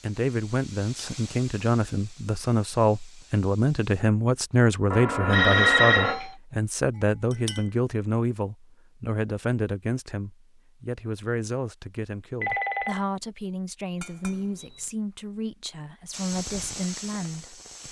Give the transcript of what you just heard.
And David went thence, and came to Jonathan, the son of Saul, and lamented to him what snares were laid for him by his father, and said that though he had been guilty of no evil, nor had offended against him, yet he was very zealous to get him killed. The heart-appealing strains of the music seemed to reach her as from a distant land.